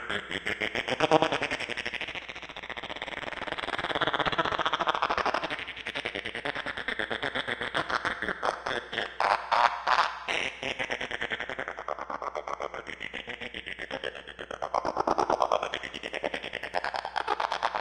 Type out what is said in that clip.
(no speech)